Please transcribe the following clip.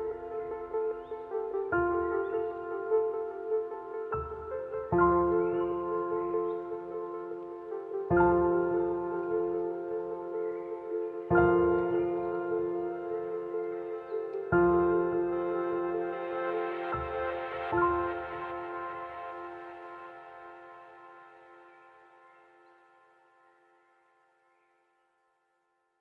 (no speech)